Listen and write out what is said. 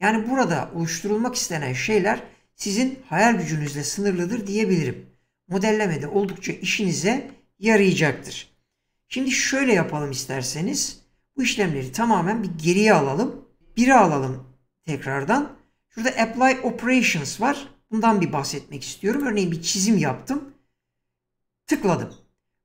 Yani burada oluşturulmak istenen şeyler sizin hayal gücünüzle sınırlıdır diyebilirim. Modellemede oldukça işinize yarayacaktır. Şimdi şöyle yapalım isterseniz. Bu işlemleri tamamen bir geriye alalım. 1'e alalım tekrardan. Şurada Apply Operations var. Bundan bir bahsetmek istiyorum. Örneğin bir çizim yaptım. Tıkladım.